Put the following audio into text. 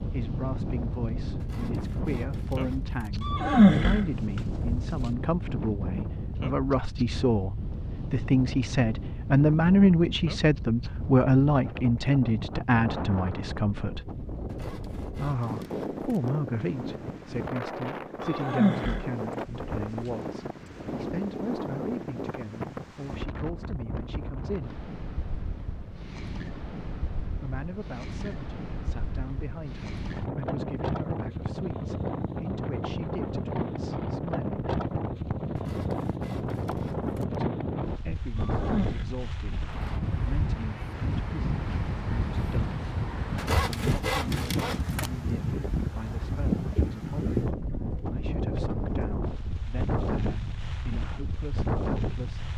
His rasping voice, with its queer foreign tang, reminded me, in some uncomfortable way, of a rusty saw. The things he said, and the manner in which he said them, were alike intended to add to my discomfort. "Ah, poor Marguerite," said Gaston, sitting down to the piano and playing a waltz. "We spend most of our evening together, or she calls to me when she comes in." A man of about 70 sat down behind her and was giving her a bag of sweets, into which she dipped at once, smiling. Everyone felt exhausted, mentally and physically, and done. By the spell which was upon me, I should have sunk down, then and there, in a hopeless, helpless,